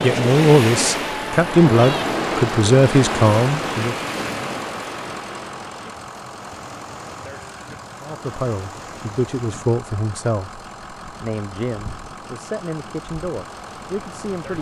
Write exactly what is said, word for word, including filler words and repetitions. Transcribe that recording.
Yet knowing all this, Captain Blood could preserve his calm. Half the peril with which it was fraught for himself, named Jim, was sitting in the kitchen door. We could see him pretty